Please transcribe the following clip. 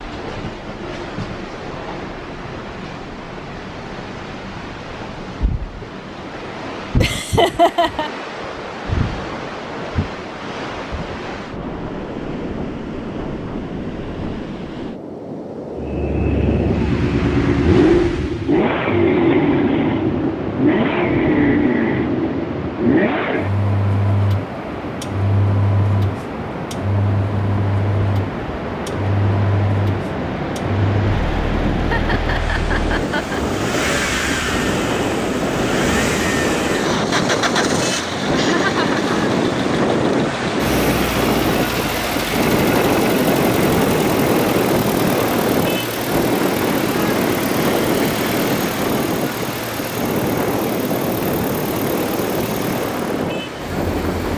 (no speech)